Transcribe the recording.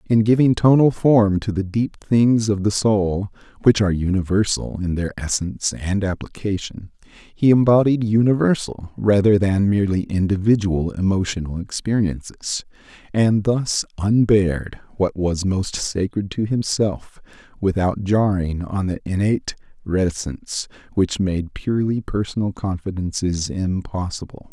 in giving tonal form to the deep things of the soul, which are universal in their essence and application. He embodied universal rather than merely individual emotional experiences, and thus unbared what was most sacred to himself without jarring on the innate reticence which made purely personal confidences impossible.